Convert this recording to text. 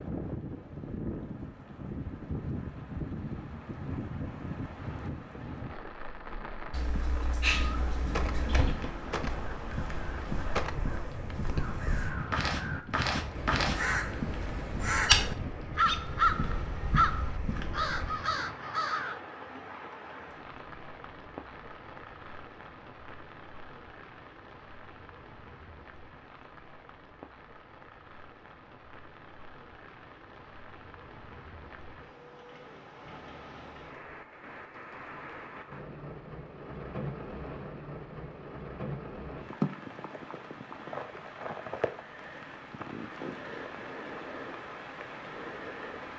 (no speech)